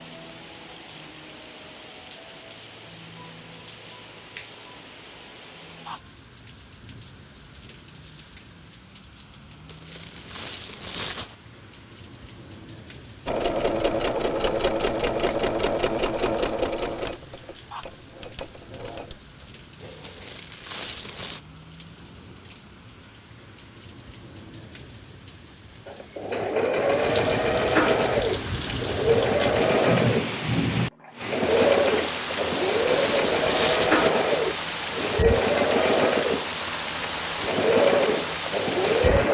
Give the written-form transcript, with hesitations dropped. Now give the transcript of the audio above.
(no speech)